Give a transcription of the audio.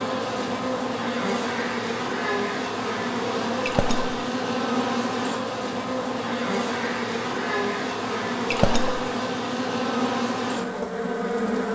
(no speech)